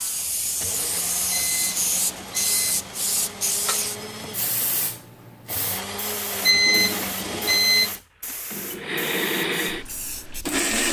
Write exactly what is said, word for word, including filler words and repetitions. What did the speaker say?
(no speech)